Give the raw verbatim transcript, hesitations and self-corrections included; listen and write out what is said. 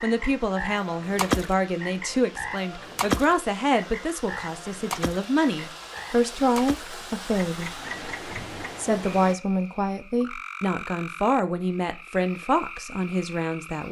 When the people of Hamel heard of the bargain, they too exclaimed, "A gross ahead, but this will cost us a deal of money." "First try, a failure," said the wise woman quietly. Not gone far when he met Friend Fox on his rounds that